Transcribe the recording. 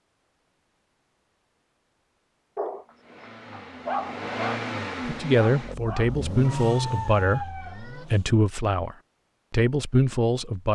Put together 4 tablespoonfuls of butter and 2 of flour. Tablespoonfuls of butter.